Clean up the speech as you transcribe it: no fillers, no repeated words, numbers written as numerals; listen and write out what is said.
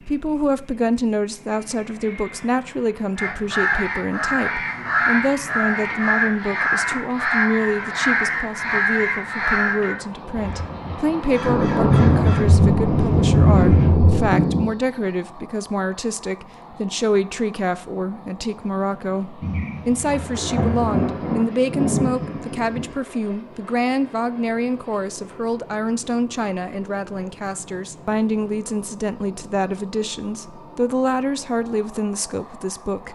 People who have begun to notice the outside of their books naturally come to appreciate paper and type, and thus learn that the modern book is too often merely the cheapest possible vehicle for putting words into print. Plain paper or hardcover covers of a good publisher are, in fact, more decorative because more artistic than showy tree calf or antique Morocco. In ciphers she belonged. In the bacon smoke, the cabbage perfume, the grand Wagnerian chorus of hurled ironstone china and rattling casters. Binding leads incidentally to that of editions, though the latter is hardly within the scope of this book.